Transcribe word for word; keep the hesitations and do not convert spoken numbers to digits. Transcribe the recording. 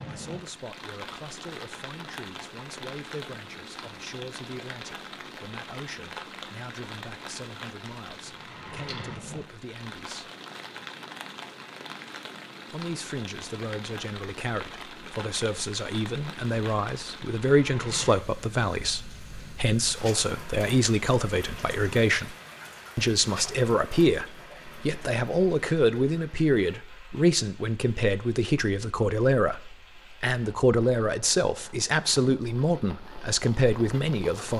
I saw the spot where a cluster of fine trees once waved their branches on the shores of the Atlantic, when that ocean, now driven back seven hundred miles, came to the foot of the Andes. On these fringes the roads are generally carried, for their surfaces are even and they rise with a very gentle slope up the valleys. Hence, also, they are easily cultivated by irrigation. Changes must ever appear, yet they have all occurred within a period recent when compared with the history of the Cordillera, and the Cordillera itself is absolutely modern as compared with many of the